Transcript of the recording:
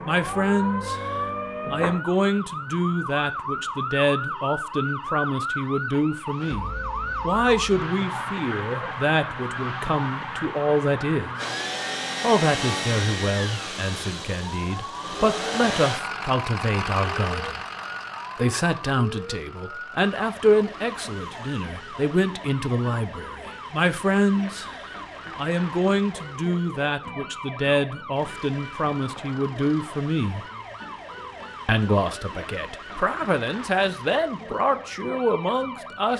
My friends, I am going to do that which the dead often promised he would do for me. Why should we fear that which will come to all that is? All that is very well, answered Candide, but let us cultivate our garden. They sat down to table, and after an excellent dinner, they went into the library. My friends, I am going to do that which the dead often promised he would do for me. And Gloster Paquette, Providence has then brought you amongst us